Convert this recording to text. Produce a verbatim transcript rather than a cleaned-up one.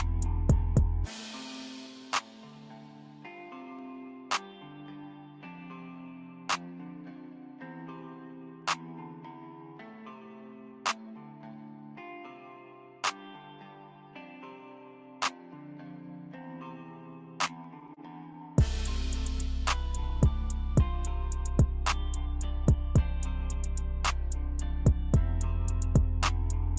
(no speech)